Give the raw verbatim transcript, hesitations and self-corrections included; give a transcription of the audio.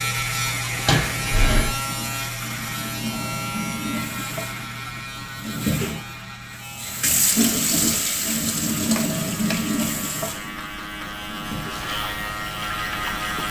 (no speech)